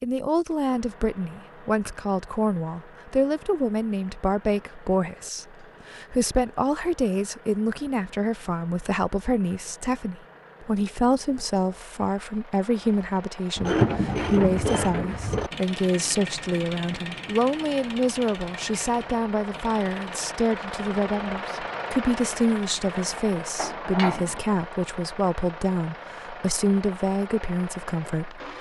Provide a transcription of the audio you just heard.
In the old land of Brittany, once called Cornwall, there lived a woman named Barbaik Borges, who spent all her days in looking after her farm with the help of her niece Stephanie. When he felt himself far from every human habitation, he raised his eyes and gazed searchingly around him. Lonely and miserable, she sat down by the fire and stared into the red embers. Could be distinguished of his face, beneath his cap, which was well pulled down, assumed a vague appearance of comfort,